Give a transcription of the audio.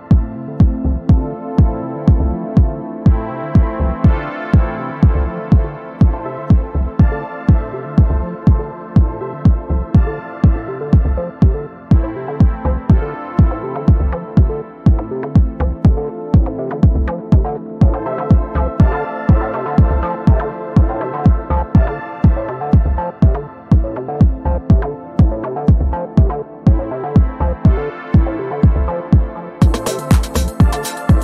(no speech)